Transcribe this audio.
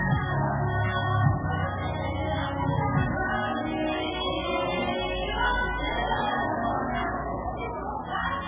(no speech)